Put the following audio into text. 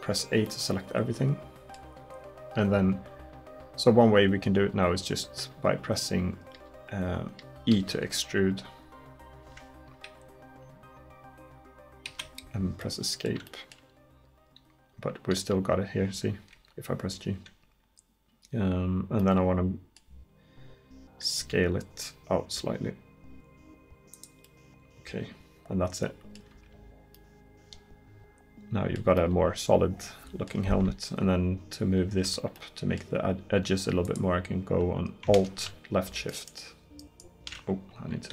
press A to select everything. And then, so one way we can do it now is just by pressing E to extrude. And press escape. But we still got it here, see, if I press G. And then I want to scale it out slightly. Okay, and that's it. Now you've got a more solid looking helmet. And then to move this up to make the edges a little bit more, I can go on Alt, left shift. Oh, I need to